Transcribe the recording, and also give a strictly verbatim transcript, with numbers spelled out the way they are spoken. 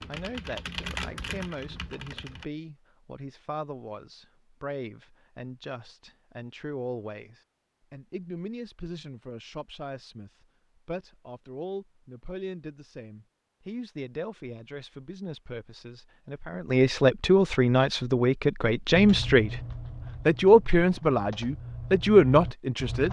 I know that, like care most, that he should be what his father was, brave and just and true always. An ignominious position for a Shropshire smith, but after all, Napoleon did the same. He used the Adelphi address for business purposes, and apparently he slept two or three nights of the week at Great James Street. Let your appearance belie you that you are not interested